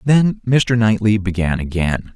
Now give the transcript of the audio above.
Then Mr. Knightley began again.